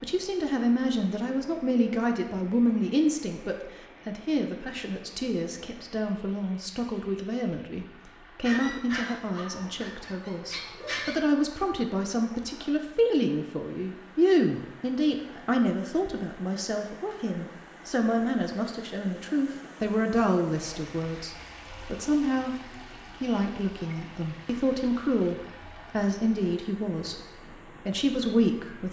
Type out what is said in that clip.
But you seem to have imagined that I was not merely guided by womanly instinct, but," and here the passionate tears, kept down for long, struggled with vehemently, came up into her eyes and choked her voice, "but that I was prompted by some particular feeling for you. Indeed, I never thought about myself or him, so my manners must have shown the truth." They were a dull list of words, but somehow he liked looking at them. He thought him cruel, as indeed he was, and she was weak with